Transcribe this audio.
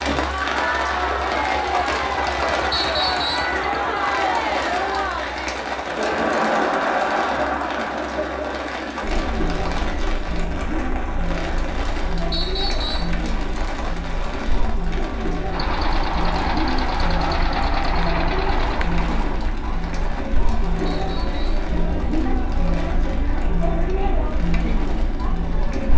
(no speech)